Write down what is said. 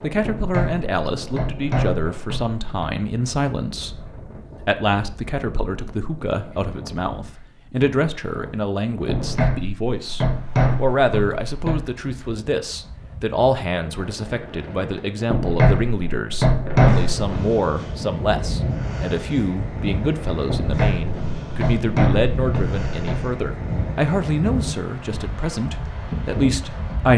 The caterpillar and Alice looked at each other for some time in silence. At last the caterpillar took the hookah out of its mouth, and addressed her in a languid, sleepy voice. Or rather, I suppose the truth was this, that all hands were disaffected by the example of the ringleaders, only some more, some less, and a few, being good fellows in the main, could neither be led nor driven any further. "I hardly know, sir, just at present. At least,